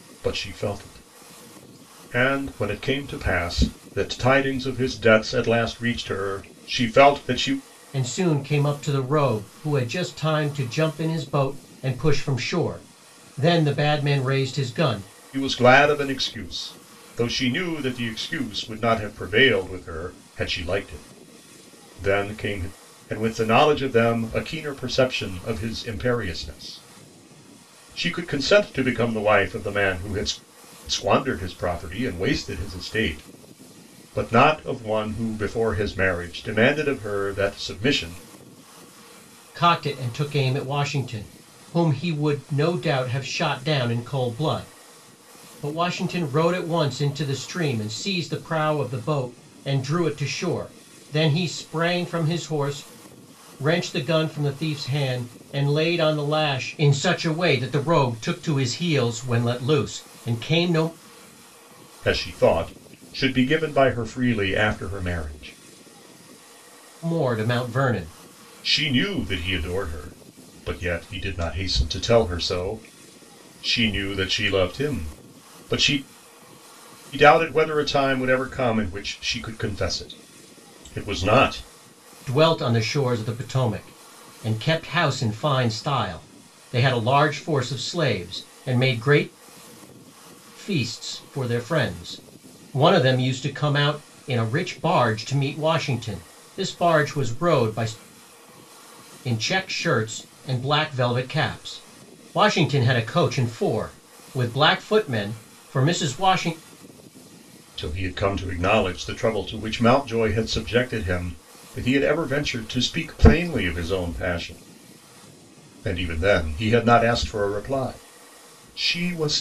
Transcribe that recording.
but she felt it. And when it came to pass that tidings of his deaths at last reached her, she felt that she... And soon came up to the rogue, who had just time to jump in his boat and push from shore. Then the bad man raised his gun. He was glad of an excuse, though she knew that the excuse would not have prevailed with her had she liked it. Then came, and with the knowledge of them, a keener perception of his imperiousness. She could consent to become the wife of the man who had squandered his property and wasted his estate, but not of one who, before his marriage, demanded of her that submission. Cocked it and took aim at Washington, whom he would no doubt have shot down in cold blood. But Washington rode at once into the stream and seized the prow of the boat and drew it to shore. Then he sprang from his horse, wrenched the gun from the thief's hand, and laid on the lash in such a way that the rogue took to his heels when let loose, and came no... as she thought, should be given by her freely after her marriage. More to Mount Vernon. She knew that he adored her, but yet he did not hasten to tell her so. She knew that she loved him, but he doubted whether a time would ever come in which she could confess it. It was not. Dwelt on the shores of the Potomac, and kept house in fine style. They had a large force of slaves, and made great feasts for their friends. One of them used to come out in a rich barge to meet Washington. This barge was rowed by in checked shirts and black velvet caps. Washington had a coach and 4, with black footmen, for Mrs. Washington, till he had come to acknowledge the trouble to which Mountjoy had subjected him, that he had ever ventured to speak plainly of his own passion. And even then he had not asked for a reply. She was